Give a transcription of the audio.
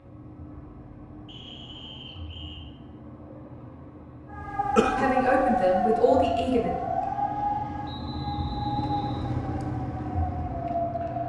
Having opened them with all the eagerness